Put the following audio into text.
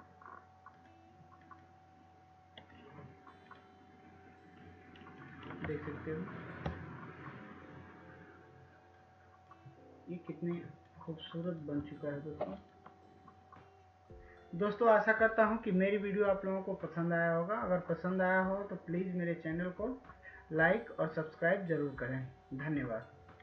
देख सकते हो ये कितने खूबसूरत बन चुका है दोस्तों। आशा करता हूँ कि मेरी वीडियो आप लोगों को पसंद आया होगा। अगर पसंद आया हो तो प्लीज़ मेरे चैनल को लाइक और सब्सक्राइब ज़रूर करें। धन्यवाद।